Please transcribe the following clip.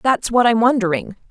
That's what I'm wondering.